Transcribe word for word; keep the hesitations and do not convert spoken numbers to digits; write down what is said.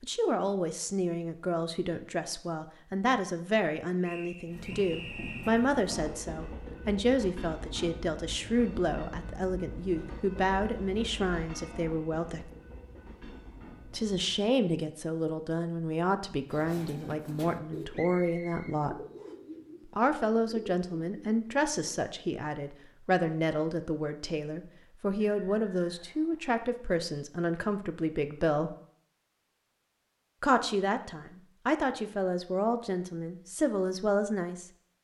But you are always sneering at girls who don't dress well, and that is a very unmanly thing to do. My mother said so, and Josie felt that she had dealt a shrewd blow at the elegant youth who bowed at many shrines if they were well decorated. 'Tis a shame to get so little done when we ought to be grinding like Morton and Torrey and that lot. Our fellows are gentlemen, and dress as such, he added, rather nettled at the word tailor, for he owed one of those two attractive persons an uncomfortably big bill. Caught you that time. I thought you fellows were all gentlemen, civil as well as nice.